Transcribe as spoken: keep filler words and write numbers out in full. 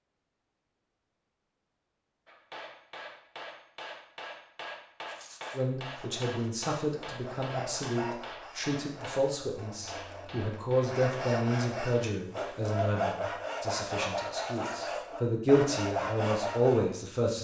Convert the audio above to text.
England, which had been suffered to become absolute, treated the false witness, who had caused death by means of perjury, as a murderer, as a sufficient excuse. For the guilty are almost always the first